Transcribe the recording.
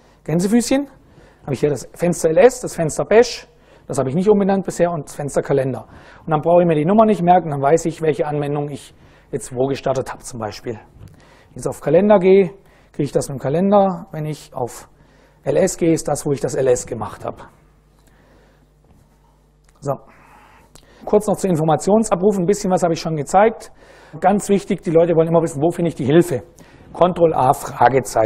Gänsefüßchen habe ich hier das Fenster LS, das Fenster Beige, das habe ich nicht umbenannt bisher, und das Fenster Kalender. Und dann brauche ich mir die Nummer nicht merken, dann weiß ich, welche Anwendung ich jetzt wo gestartet habe zum Beispiel. Wenn ich jetzt auf Kalender gehe, kriege ich das mit dem Kalender. Wenn ich auf LS gehe, ist das, wo ich das LS gemacht habe. So. Kurz noch zu Informationsabruf, ein bisschen was habe ich schon gezeigt. Ganz wichtig, die Leute wollen immer wissen, wo finde ich die Hilfe? Ctrl-A, Fragezeichen.